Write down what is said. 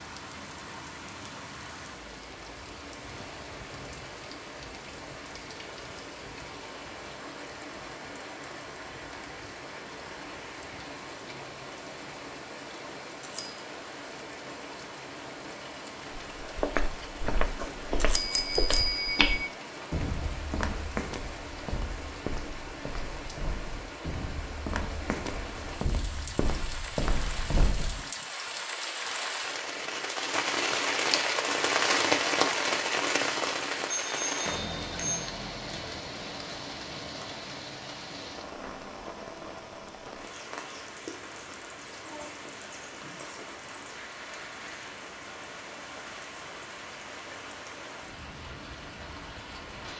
(no speech)